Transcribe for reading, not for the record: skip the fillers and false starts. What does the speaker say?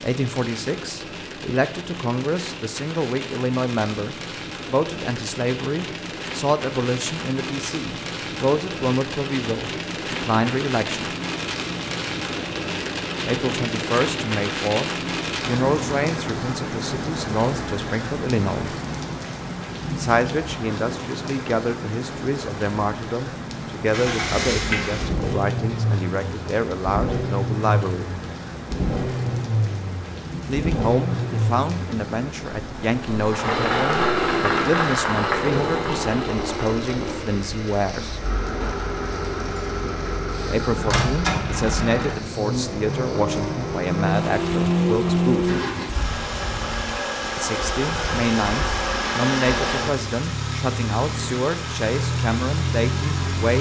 1846, elected to Congress, the single Whig Illinois member, voted anti-slavery, sought abolition in the D.C., voted Wilmot Proviso, declined re-election. April 21st to May 4th, funeral train through principal cities north to Springfield, Illinois, beside which he industriously gathered the histories of their martyrdom together with other ecclesiastical writings and erected there a large and noble library. Leaving home, he found an adventure at Yankee Notion Tavern that did miss man 300% in disposing of flimsy wares. April 14, assassinated at Ford's Theater, Washington by a mad actor, Wilkes Booth. 60, May 9th, nominated for president, shutting out Seward, Chase, Cameron, Dayton, Wade,